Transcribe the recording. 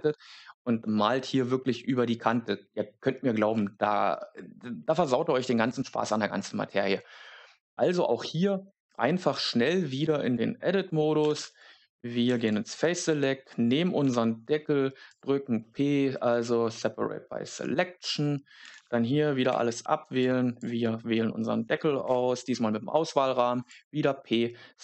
und malt hier wirklich über die Kante. Ihr könnt mir glauben, da versaut ihr euch den ganzen Spaß an der ganzen Materie. Also auch hier einfach schnell wieder in den Edit-Modus. Wir gehen ins Face Select, nehmen unseren Deckel, drücken P, also Separate by Selection. Dann hier wieder alles abwählen. Wir wählen unseren Deckel aus, diesmal mit dem Auswahlrahmen. Wieder P,